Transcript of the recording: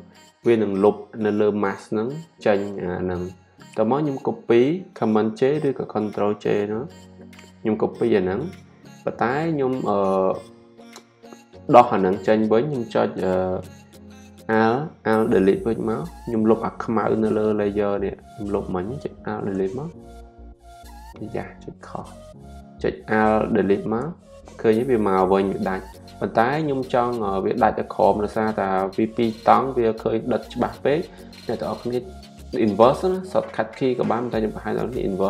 viên đừng lục nên lơ mask nắng tranh nằng tao mới nhung copy command chế đi cả control chế nó nhung copy giờ nắng và tái nhung đo khả năng tranh với nhung cho ao delete với máu nhung lục màu nên lơ laser nè nhung lục mình chạy ao delete máu dạ chạy khó chạy ao delete máu khơi những việc màu với những đại và tái nhung cho ngờ việc đại khổ là sao ta VP toán việc khơi đặt bạc phết để tao không biết inverse nó sọt khát khi có 3 ta cho hai đó là inverse